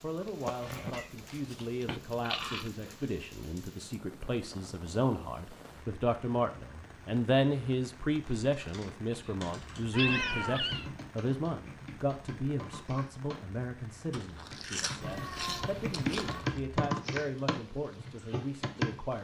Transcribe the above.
For a little while he thought confusedly of the collapse of his expedition into the secret places of his own heart with Dr. Martineau, and then his prepossession with Miss Grammont resumed possession of his mind. Got to be a responsible American citizen, she had said. That didn't mean she attached very much importance to her recently acquired